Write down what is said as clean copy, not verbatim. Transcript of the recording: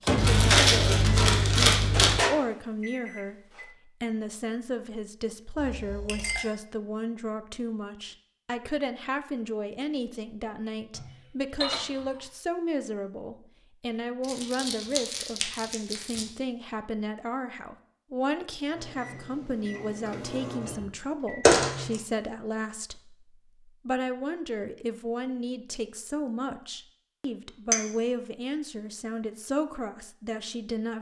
he could never come near her, and the sense of his displeasure was just the one drop too much. I couldn't half enjoy anything that night because she looked so miserable, and I won't run the risk of having the same thing happen at our house. One can't have company without taking some trouble, she said at last. But I wonder if one need take so much. By way of answer sounded so cross that she did not